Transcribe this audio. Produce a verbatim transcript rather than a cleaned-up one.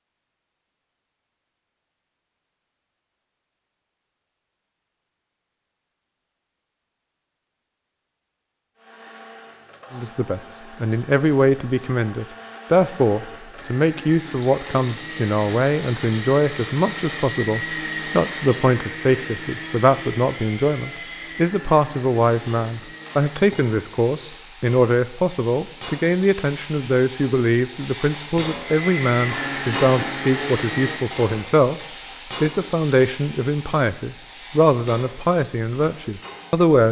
is the best, and in every way to be commended. Therefore, to make use of what comes in our way, and to enjoy it as much as possible, not to the point of satiety, for that would not be enjoyment, is the part of a wise man. I have taken this course, in order, if possible, to gain the attention of those who believe that the principle that every man is bound to seek what is useful for himself, is the foundation of impiety, rather than of piety and virtue. Otherwise,